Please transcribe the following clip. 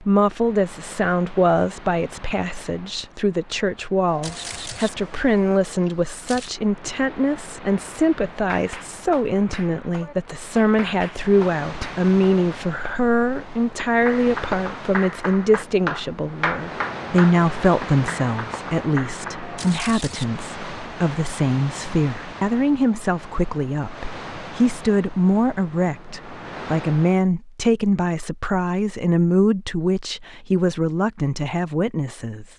Muffled as the sound was by its passage through the church walls, Hester Prynne listened with such intentness and sympathized so intimately that the sermon had throughout a meaning for her entirely apart from its indistinguishable word. They now felt themselves, at least, inhabitants of the same sphere. Gathering himself quickly up, he stood more erect, like a man taken by surprise in a mood to which he was reluctant to have witnesses.